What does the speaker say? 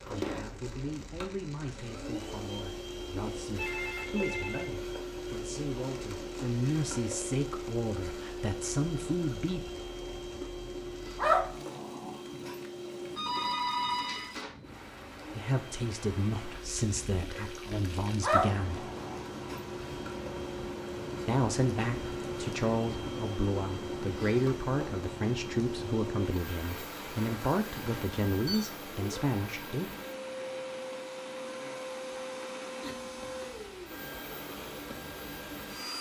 Undoubtedly, only my faithful follower, Yatsu, who is well. But Sir Walter, for mercy's sake, order that some food be... They have tasted naught since the attack on Vons began. Now sent back to Charles of Blois the greater part of the French troops who accompanied him, and embarked with the Genoese and Spanish in